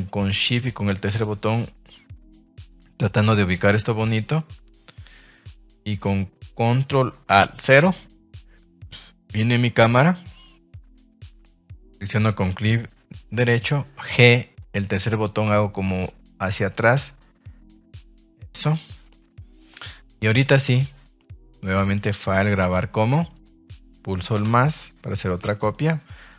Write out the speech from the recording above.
con Shift y con el tercer botón tratando de ubicar esto bonito, y con Control Alt 0 viene mi cámara, presiono con clic derecho, G, el tercer botón hago como hacia atrás, eso, y ahorita sí, nuevamente File, grabar como, pulso el más para hacer otra copia,